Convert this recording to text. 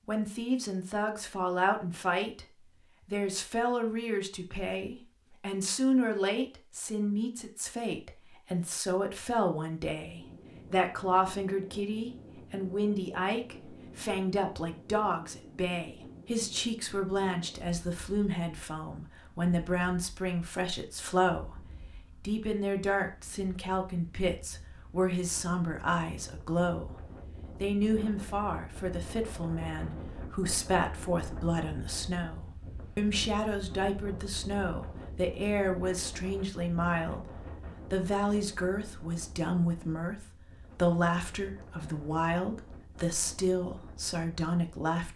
When thieves and thugs fall out and fight, there's fell arrears to pay, and soon or late sin meets its fate, and so it fell one day, that claw-fingered Kitty and Windy Ike fanged up like dogs at bay. His cheeks were blanched as the flume-head foam when the brown spring freshets flow. Deep in their dark sin-calkened pits were his somber eyes aglow. They knew him far for the fitful man who spat forth blood on the snow. Grim shadows diapered the snow, the air was strangely mild. The valley's girth was dumb with mirth, the laughter of the wild, the still, sardonic laughter